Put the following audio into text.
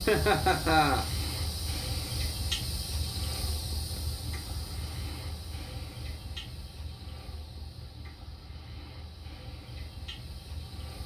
(no speech)